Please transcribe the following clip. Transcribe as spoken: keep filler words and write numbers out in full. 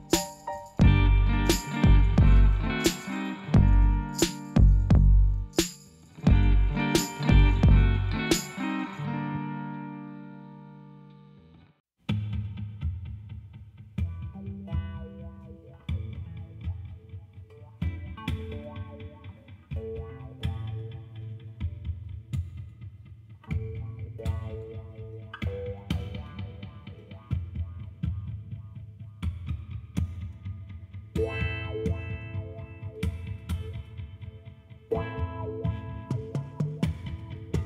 (no speech)